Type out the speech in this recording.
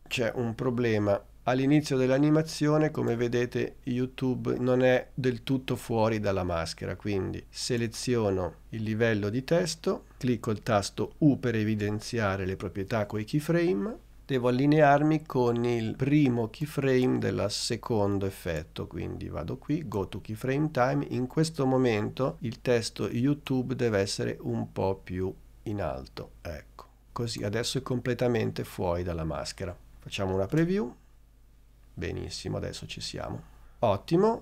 c'è un problema. All'inizio dell'animazione, come vedete, YouTube non è del tutto fuori dalla maschera, quindi seleziono il livello di testo, clicco il tasto U per evidenziare le proprietà con i keyframe, devo allinearmi con il primo keyframe del secondo effetto, quindi vado qui, Go to Keyframe Time. In questo momento il testo YouTube deve essere un po' più in alto, ecco, così adesso è completamente fuori dalla maschera. Facciamo una preview. Benissimo, adesso ci siamo. Ottimo,